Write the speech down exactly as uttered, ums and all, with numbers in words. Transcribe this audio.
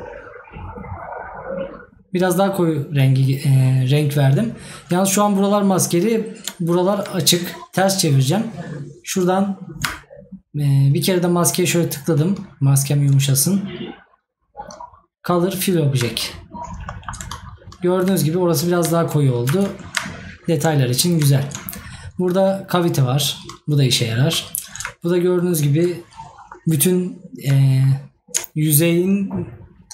Biraz daha koyu rengi e, renk verdim. Yalnız şu an buralar maskeli, buralar açık. Ters çevireceğim. Şuradan e, bir kere de maskeye şöyle tıkladım. Maskem yumuşasın. Color Fill Object. Gördüğünüz gibi orası biraz daha koyu oldu. Detaylar için güzel. Burada cavity var. Bu da işe yarar. Bu da gördüğünüz gibi bütün e, yüzeyin